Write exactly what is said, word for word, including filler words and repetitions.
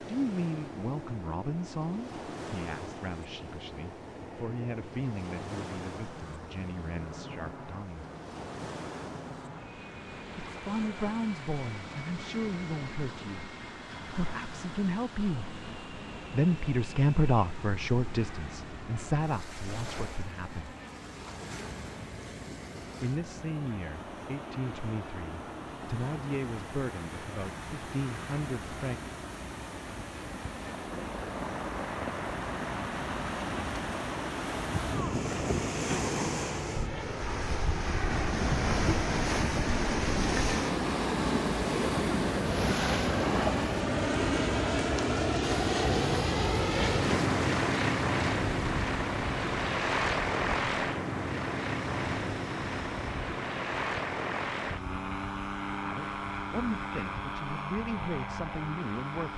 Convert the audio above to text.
Do you mean Welcome Robin song? He asked rather sheepishly, for he had a feeling that he would be the victim of Jenny Wren's sharp tongue. It's Farmer Brown's boy, and I'm sure he won't hurt you. Perhaps he can help you. Then Peter scampered off for a short distance and sat up to watch what could happen. In this same year, eighteen twenty-three, Thénardier was burdened with about fifteen hundred francs. One would think that you had really heard something new and worth